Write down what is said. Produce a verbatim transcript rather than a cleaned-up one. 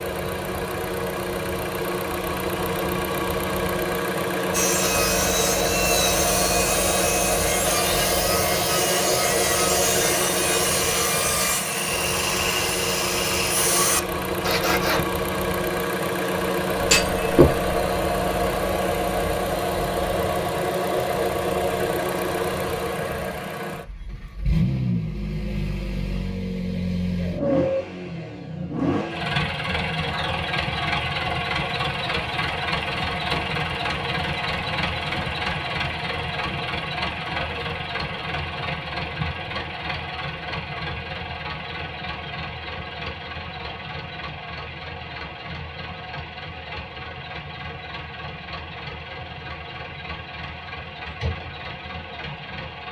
(no speech)